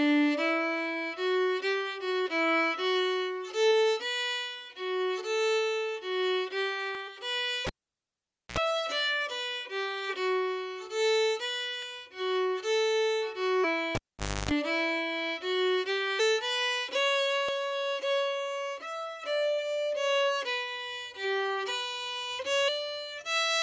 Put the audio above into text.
(no speech)